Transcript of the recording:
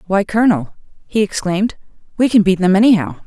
"Why, Colonel," he exclaimed, "we can beat them anyhow.